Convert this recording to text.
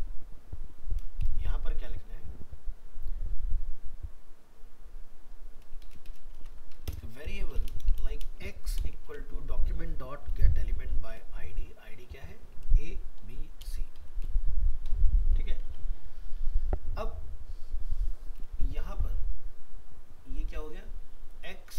यहाँ पर क्या लिखना है, variable like x equal to document dot gate element by id, id क्या है ABC, ठीक है। अब यहाँ पर ये क्या हो गया, x